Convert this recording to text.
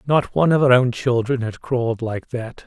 Not one of our own children had crawled like that.